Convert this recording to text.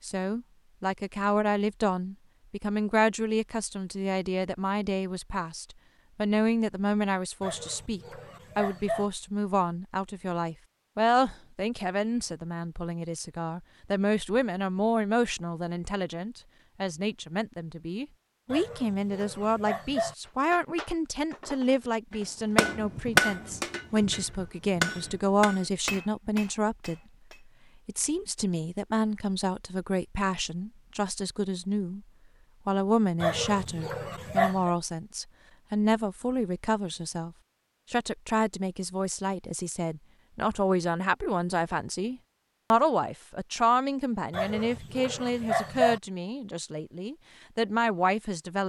So, like a coward, I lived on, becoming gradually accustomed to the idea that my day was past, but knowing that the moment I was forced to speak, I would be forced to move on, out of your life. Well, thank heaven, said the man, pulling at his cigar, that most women are more emotional than intelligent, as nature meant them to be. We came into this world like beasts. Why aren't we content to live like beasts and make no pretense? When she spoke again, it was to go on as if she had not been interrupted. It seems to me that man comes out of a great passion, just as good as new, while a woman is shattered, in a moral sense, and never fully recovers herself. Shattuck tried to make his voice light as he said, Not always unhappy ones, I fancy. Model wife, a charming companion, and if occasionally it has occurred to me, just lately, that my wife has developed